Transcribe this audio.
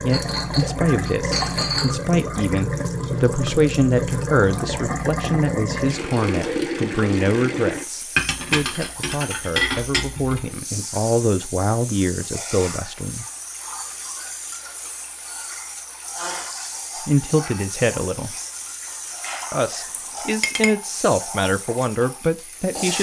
Yet, in spite of this, in spite even of the persuasion that to her this reflection that was his torment would bring no regrets, he had kept the thought of her ever before him in all those wild years of filibustering. And tilted his head a little. Thus is in itself matter for wonder, but that he should